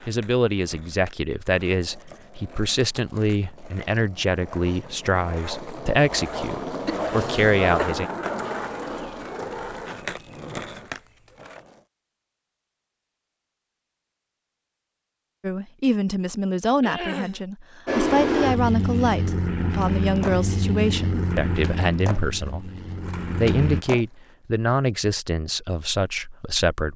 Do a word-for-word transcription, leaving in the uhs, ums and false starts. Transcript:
His ability is executive, that is, he persistently and energetically strives to execute or carry out his aim. Even to Miss Miller's own apprehension, a slightly ironical light upon the young girl's situation. Effective and impersonal. They indicate the non-existence of such a separate